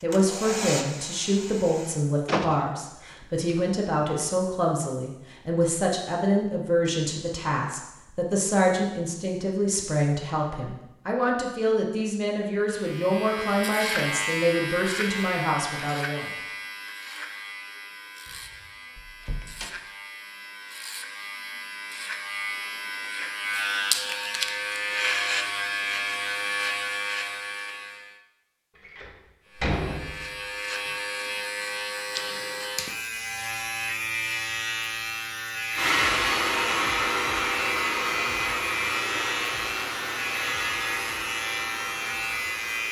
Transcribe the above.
It was for him to shoot the bolts and lift the bars, but he went about it so clumsily and with such evident aversion to the task that the sergeant instinctively sprang to help him. "I want to feel that these men of yours would no more climb my fence than they would burst into my house without a warrant."